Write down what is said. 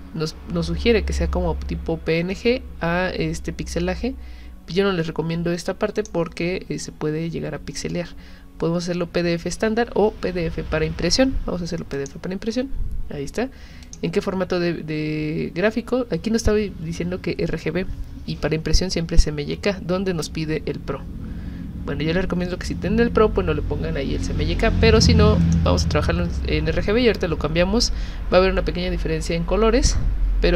nos sugiere que sea como tipo PNG a pixelaje. Yo no les recomiendo esta parte porque se puede llegar a pixelear. Podemos hacerlo PDF estándar o PDF para impresión. Vamos a hacerlo PDF para impresión. Ahí está. ¿En qué formato de gráfico? Aquí nos estaba diciendo que RGB, y para impresión siempre CMYK, donde nos pide el Pro. Bueno, yo les recomiendo que si tienen el Pro, pues no le pongan ahí el CMYK, pero si no, vamos a trabajarlo en RGB y ahorita lo cambiamos. Va a haber una pequeña diferencia en colores,